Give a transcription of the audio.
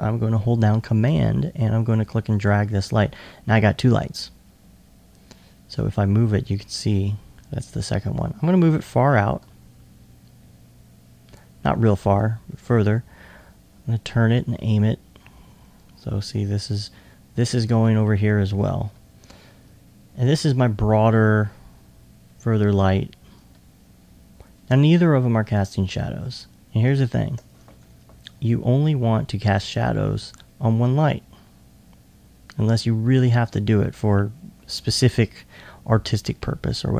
I'm going to hold down Command, and I'm going to click and drag this light. Now I got 2 lights. So if I move it, you can see that's the second one. I'm going to move it far out. Not real far, but further. I'm going to turn it and aim it. So see, this is going over here as well. And this is my broader, further light. Now neither of them are casting shadows. And here's the thing. You only want to cast shadows on one light. Unless you really have to do it for specific artistic purpose or whatever.